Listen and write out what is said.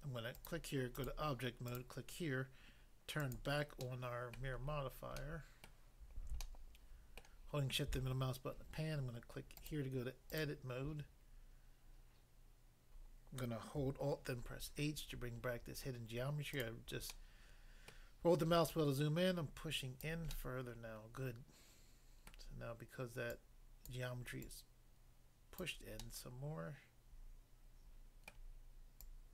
I'm going to click here, go to object mode, click here, turn back on our mirror modifier. Holding shift and middle mouse button to pan, I'm going to click here to go to edit mode. I'm going to hold Alt then press H to bring back this hidden geometry. I've just rolled the mouse wheel to zoom in. I'm pushing in further now. Good. So now because that geometry is pushed in some more,